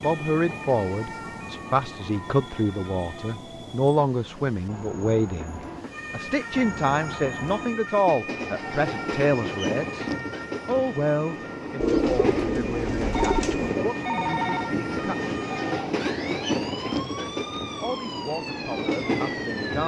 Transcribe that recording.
Bob hurried forward as fast as he could through the water, no longer swimming but wading. A stitch in time saves nothing at all at present tailor's rates. Oh well, if the water really what's the use of these catches? All these water colors have been done.